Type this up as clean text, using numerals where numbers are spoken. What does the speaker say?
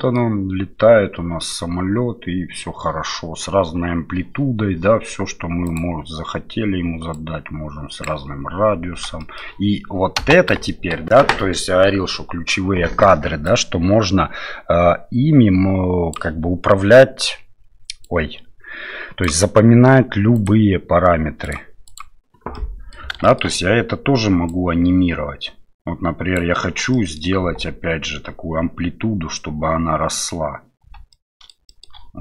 Вот он летает у нас самолет, и все хорошо, с разной амплитудой, да, все, что мы захотели ему задать, можем с разным радиусом. И вот это теперь, да, то есть я говорил, что ключевые кадры, да, что можно ими как бы управлять, то есть запоминать любые параметры. Да, то есть я это тоже могу анимировать. Вот, например, я хочу сделать, опять же, такую амплитуду, чтобы она росла.